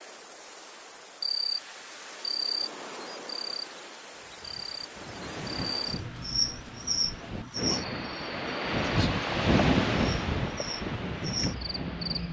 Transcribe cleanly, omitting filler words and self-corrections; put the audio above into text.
(no speech)